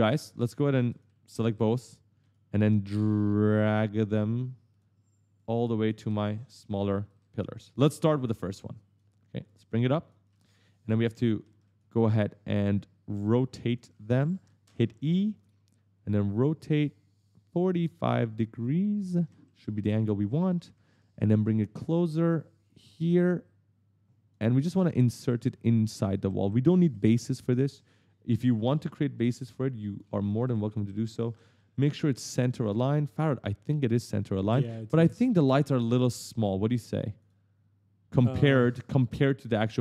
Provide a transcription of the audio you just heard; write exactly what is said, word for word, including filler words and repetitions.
Guys, let's go ahead and select both and then drag them all the way to my smaller pillars. Let's start with the first one. Okay, let's bring it up. And then we have to go ahead and rotate them. Hit E and then rotate forty-five degrees. Should be the angle we want. And then bring it closer here. And we just want to insert it inside the wall. We don't need bases for this. If you want to create bases for it, you are more than welcome to do so. Make sure it's center aligned. Farad, I think it is center aligned. Yeah, but is. I think the lights are a little small. What do you say? Compared, uh, compared to the actual